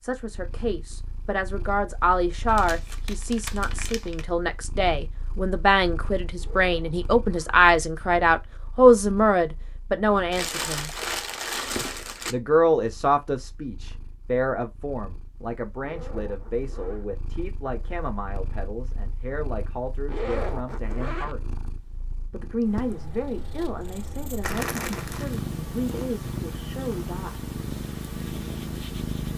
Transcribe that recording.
Such was her case, but as regards Ali Shar, he ceased not sleeping till next day, when the bang quitted his brain, and he opened his eyes and cried out, "O Zumurrud!" but no one answered him. The girl is soft of speech, fair of form, like a branchlet of basil, with teeth like chamomile petals, and hair like halters wherefrom to hang heart. But the Green Knight is very ill, and they say that unless he can be cured in 3 days, he will surely die.